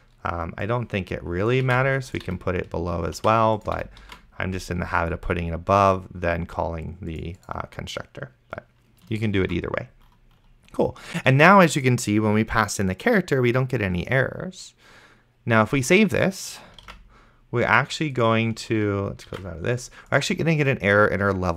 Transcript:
I don't think it really matters. We can put it below as well, but I'm just in the habit of putting it above, then calling the constructor. But you can do it either way. Cool. And now, as you can see, when we pass in the character, we don't get any errors. Now, if we save this, we're actually going to, let's close out of this, we're actually going to get an error in our level